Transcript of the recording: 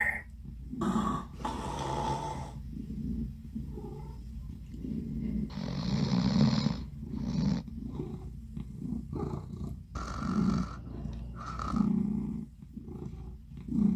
(no speech)